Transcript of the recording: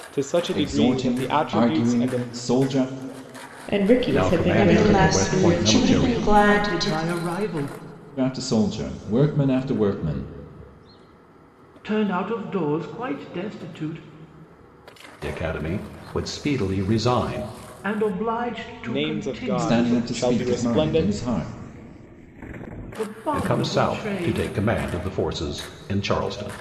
to such a degree that the attributes have been soldier and Ricky's have been given last week. Glad to my arrival. After soldier, workman after workman. Turned out of doors quite destitute. The Academy would speedily resign. And obliged to names of God standing up to shall be resplendent in his heart. And come south to take command of the forces in Charleston.